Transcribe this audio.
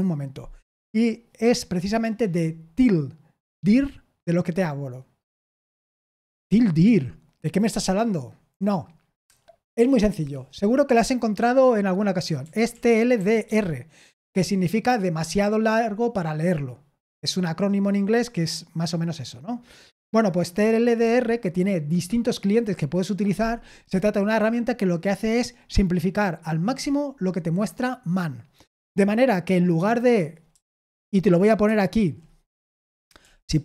un momento. Y es precisamente de til, dir, de lo que te hablo. Til, dir, ¿de qué me estás hablando? No, es muy sencillo. Seguro que lo has encontrado en alguna ocasión. Es TLDR, que significa demasiado largo para leerlo. Es un acrónimo en inglés que es más o menos eso, ¿no? Bueno, pues TLDR, que tiene distintos clientes que puedes utilizar, se trata de una herramienta que lo que hace es simplificar al máximo lo que te muestra man. De manera que en lugar de, y te lo voy a poner aquí, si